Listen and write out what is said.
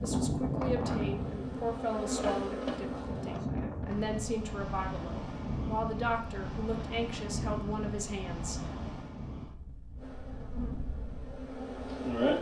This was quickly obtained, and the poor fellow swallowed it with difficulty, and then seemed to revive a little, while the doctor, who looked anxious, held one of his hands. All right.